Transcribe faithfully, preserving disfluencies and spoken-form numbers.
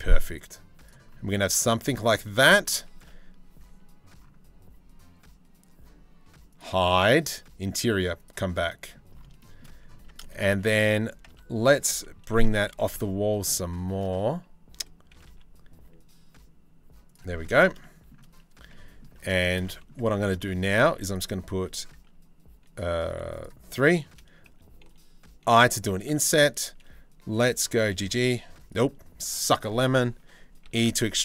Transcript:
Perfect. And we're going to have something like that. Hide. Interior. Come back. And then let's bring that off the wall some more. There we go. And what I'm going to do now is I'm just going to put uh, three. I to do an inset. Let's go G G. Nope. Suck a lemon. E to extract.